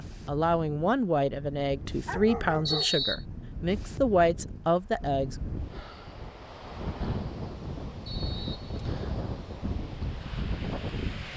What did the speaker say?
allowing 1 white of an egg to 3 pounds of sugar. Mix the whites of the eggs